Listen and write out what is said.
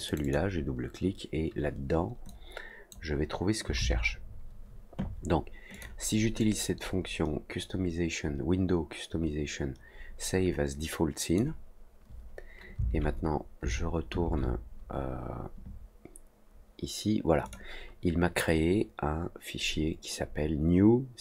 celui-là, je double-clique et là-dedans, je vais trouver ce que je cherche. Donc, si j'utilise cette fonction Customization, Window Customization, Save as Default Scene, et maintenant je retourne ici, voilà, il m'a créé un fichier qui s'appelle New